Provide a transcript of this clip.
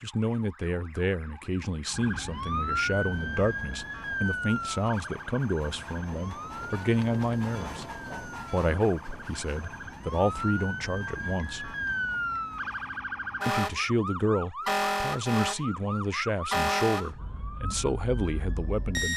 Just knowing that they are there and occasionally seeing something like a shadow in the darkness and the faint sounds that come to us from them are getting on my nerves. But I hope, he said, that all three don't charge at once. Thinking to shield the girl, Tarzan received one of the shafts in the shoulder, and so heavily had the weapon been